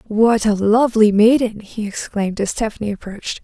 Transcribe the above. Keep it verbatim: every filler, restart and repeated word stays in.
"What a lovely maiden!" he exclaimed as Stephanie approached.